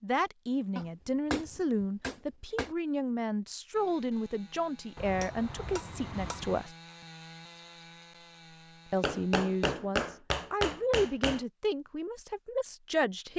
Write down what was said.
That evening at dinner in the saloon, the pea-green young man strolled in with a jaunty air and took his seat next to us. Elsie mused once, "I really begin to think we must have misjudged